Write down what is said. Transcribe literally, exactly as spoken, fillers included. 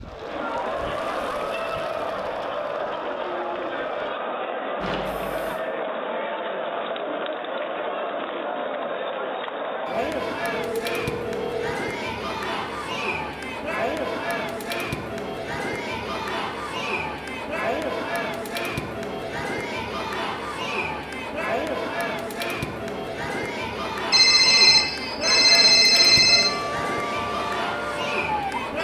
(no speech)